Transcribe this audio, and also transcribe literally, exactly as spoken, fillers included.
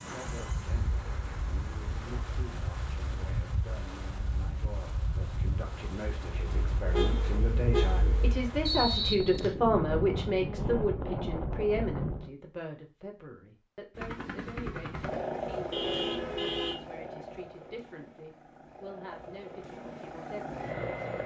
Guarda, senti, mm, not too much in the way of um, night oil, but conducted most of his experiments in the daytime. It is this attitude of the farmer which makes the wood pigeon preeminently the bird of February. That those, at any rate, who have been to countries where it is treated differently will have no difficulty whatever in answering